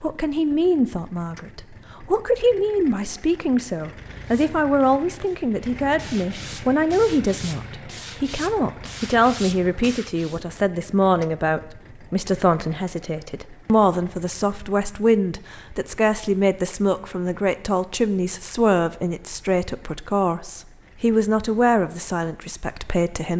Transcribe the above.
"What can he mean?" thought Margaret. "What could he mean by speaking so, as if I were always thinking that he cared for me, when I know he does not? He cannot." "He tells me he repeated to you what I said this morning about " Mr. Thornton hesitated. "More than for the soft west wind that scarcely made the smoke from the great tall chimneys swerve in its straight upward course." He was not aware of the silent respect paid to him.